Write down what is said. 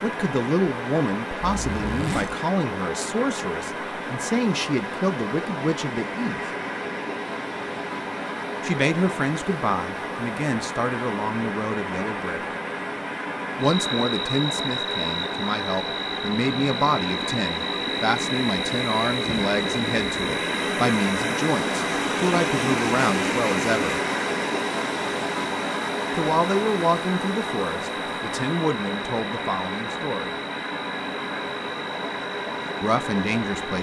What could the little woman possibly mean by calling her a sorceress and saying she had killed the Wicked Witch of the East? She bade her friends goodbye and again started along the road of yellow brick. Once more the tinsmith came to my help and made me a body of tin, fastening my tin arms and legs and head to it by means of joints, so that I could move around as well as ever. So while they were walking through the forest, the Tin Woodman told the following story. Rough and dangerous place